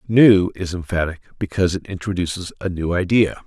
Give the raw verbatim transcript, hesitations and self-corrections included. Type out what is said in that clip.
New is emphatic because it introduces a new idea.